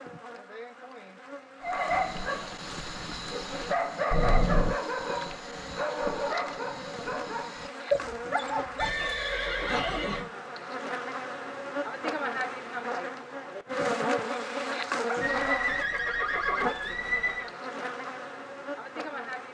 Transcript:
Bem ruim.